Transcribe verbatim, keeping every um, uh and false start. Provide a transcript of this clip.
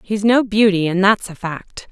He's no beauty, and that's a fact.